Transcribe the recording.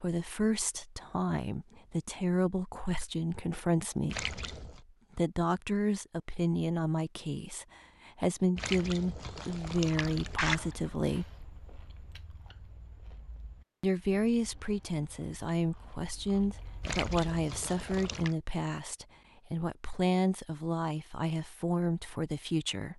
For the first time, the terrible question confronts me. The doctor's opinion on my case has been given very positively. Under various pretenses, I am questioned about what I have suffered in the past and what plans of life I have formed for the future.